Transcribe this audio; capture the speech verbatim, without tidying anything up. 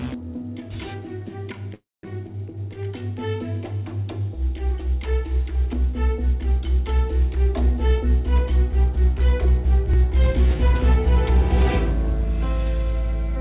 (no speech)